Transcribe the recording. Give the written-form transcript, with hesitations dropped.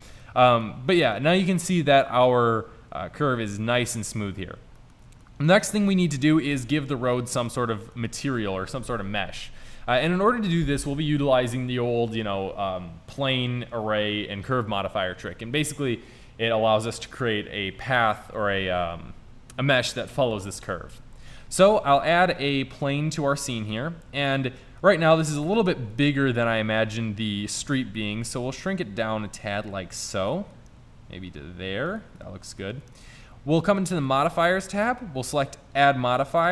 But yeah, now you can see that our curve is nice and smooth here. Next thing we need to do is give the road some sort of material or some sort of mesh. And in order to do this, we'll be utilizing the old, plane array and curve modifier trick. And basically, it allows us to create a path or a mesh that follows this curve. So I'll add a plane to our scene here. And right now, this is a little bit bigger than I imagined the street being. So we'll shrink it down a tad like so. Maybe to there. That looks good. We'll come into the modifiers tab. We'll select add modifier.